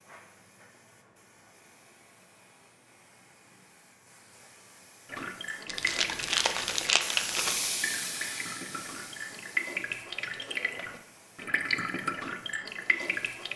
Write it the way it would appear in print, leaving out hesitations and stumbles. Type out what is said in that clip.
(no speech)